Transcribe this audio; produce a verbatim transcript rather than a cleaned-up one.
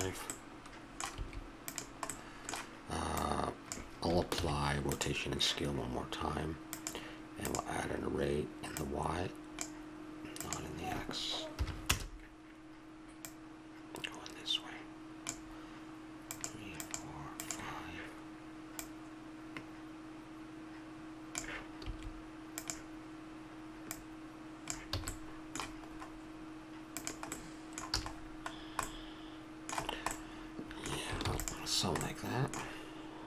Uh, I'll apply rotation and scale one more time, and we'll add an array in the Y, not in the X. Going this way. Three, four, five. Yeah, something like that.